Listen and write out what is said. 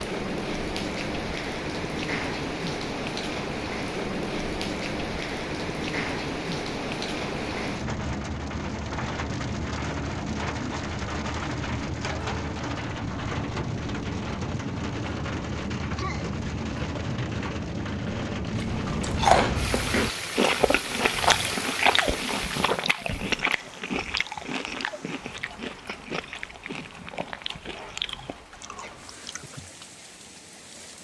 (no speech)